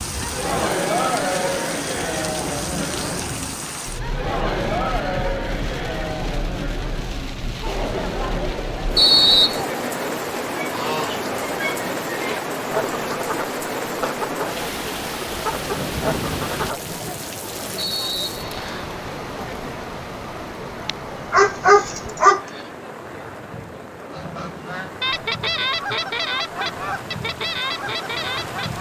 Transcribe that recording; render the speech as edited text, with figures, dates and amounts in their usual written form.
(no speech)